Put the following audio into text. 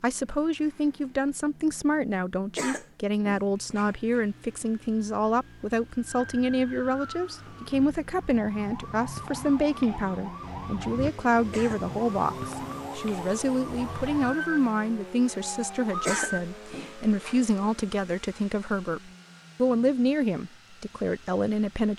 I suppose you think you've done something smart now, don't you? Getting that old snob here and fixing things all up without consulting any of your relatives? She came with a cup in her hand to ask for some baking powder, and Julia Cloud gave her the whole box. She was resolutely putting out of her mind the things her sister had just said, and refusing altogether to think of Herbert. Go and live near him, declared Ellen in a penetrating